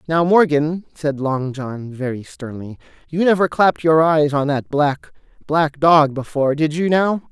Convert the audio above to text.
"Now, Morgan," said Long John very sternly, "you never clapped your eyes on that black dog before, did you now?"